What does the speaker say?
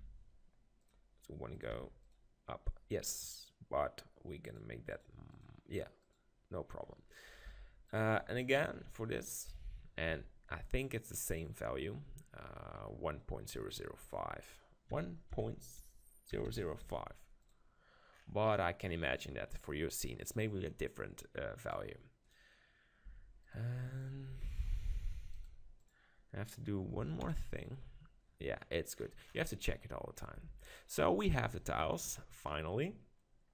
So we want to go up, yes, but we're gonna make that, yeah, no problem. And again for this, and I think it's the same value, 1.005, but I can imagine that for your scene it's maybe a different value. And I have to do one more thing. Yeah, it's good. You have to check it all the time. So we have the tiles finally.